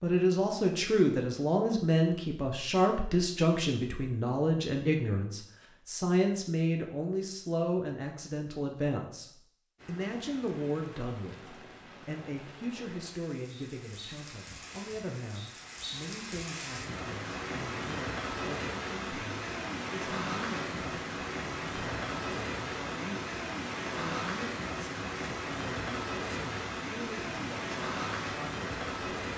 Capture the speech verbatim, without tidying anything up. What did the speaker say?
But it is also true that as long as men keep a sharp disjunction between knowledge and ignorance, science made only slow and accidental advance. Imagine the war done with, and a future historian giving an account of it. On the other hand, many things happen to us in the world which we do not know. Our mere accidents of human being concerned clearly intellectual and progress.